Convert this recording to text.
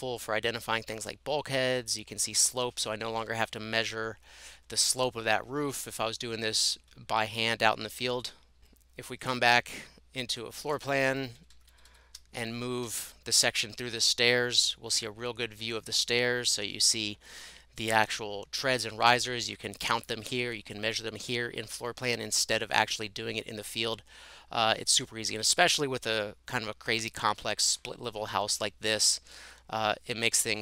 helpful for identifying things like bulkheads. You can see slope, so I no longer have to measure the slope of that roof if I was doing this by hand out in the field. If we come back into a floor plan and move the section through the stairs, we'll see a real good view of the stairs. So you see the actual treads and risers. You can count them here, you can measure them here in floor plan instead of actually doing it in the field. It's super easy, and especially with a kind of a crazy complex split level house like this, it makes things